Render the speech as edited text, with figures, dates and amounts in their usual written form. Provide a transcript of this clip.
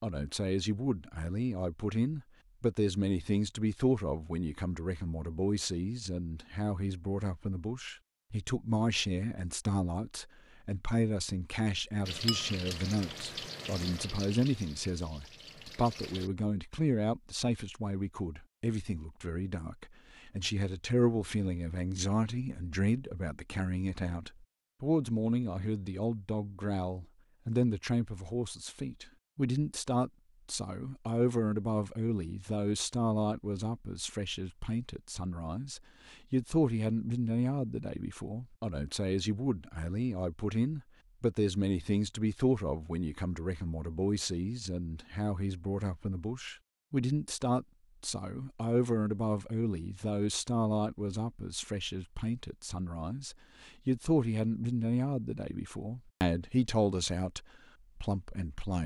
"I don't say as you would, Ailie," I put in, "but there's many things to be thought of when you come to reckon what a boy sees and how he's brought up in the bush." He took my share and Starlight's and paid us in cash out of his share of the notes. "I didn't suppose anything," says I, "but that we were going to clear out the safest way we could." Everything looked very dark, and she had a terrible feeling of anxiety and dread about the carrying it out. Towards morning I heard the old dog growl, and then the tramp of a horse's feet. We didn't start so over and above early, though Starlight was up as fresh as paint at sunrise. You'd thought he hadn't been in the yard the day before. "I don't say as you would, Ailie," I put in, "but there's many things to be thought of when you come to reckon what a boy sees and how he's brought up in the bush." We didn't start so over and above early, though Starlight was up as fresh as paint at sunrise. You'd thought he hadn't been in the yard the day before. He told us out plump and plain.